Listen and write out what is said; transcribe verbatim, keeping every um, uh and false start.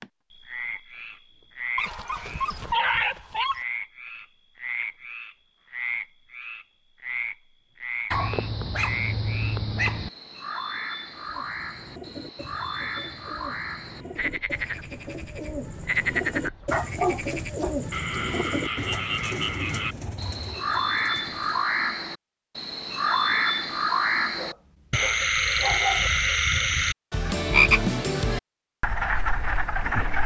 (no speech)